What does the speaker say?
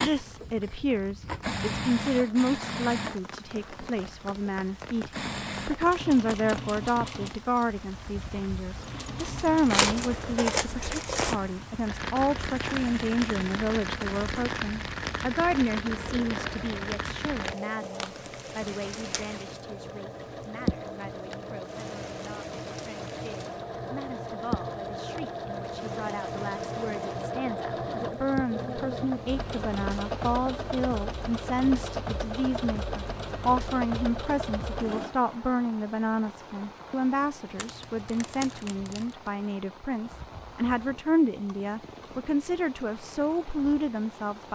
This, it appears, is considered most likely to take place while the man is eating. Precautions are therefore adopted to guard against these dangers. This ceremony was believed to protect the party against all treachery and danger in the village they were approaching. A gardener he seemed to be, yet surely madman. By the way he brandished his rake, madder by the way he broke not only the knob that his friend did, maddest of all by the shriek in which he brought out the last words of the stanza. As it burns, the person who ate the banana falls ill and sends to the disease maker, offering him presents if he will stop burning the banana skin. 2 ambassadors, who had been sent to England by a native prince, and had returned to India, were considered to have so polluted themselves